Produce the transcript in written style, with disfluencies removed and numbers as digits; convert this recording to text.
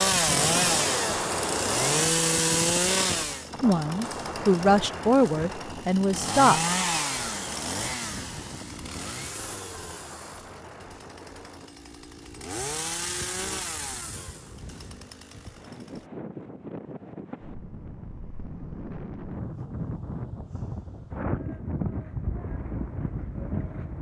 One who rushed forward and was stopped.